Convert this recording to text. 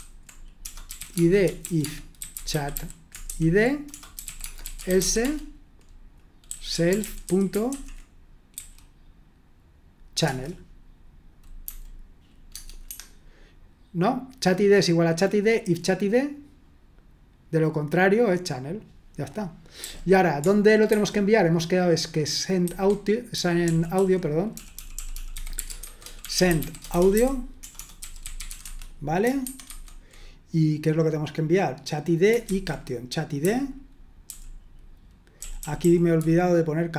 id if chat id else self.channel, ¿no? Chat id es igual a chat id if chat id, de lo contrario es channel. Ya está. Y ahora, ¿dónde lo tenemos que enviar? Hemos quedado es que send audio, ¿vale? ¿Y qué es lo que tenemos que enviar? Chat id y caption. Chat id. Aquí me he olvidado de poner